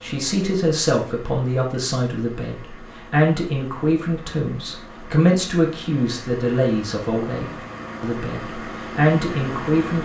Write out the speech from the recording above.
She seated herself upon the other side of the bed, and in quavering tones commenced to accuse the delays of old age.